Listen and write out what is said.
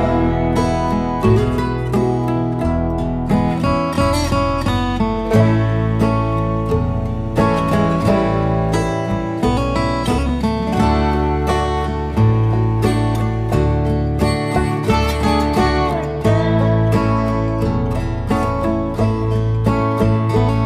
(no speech)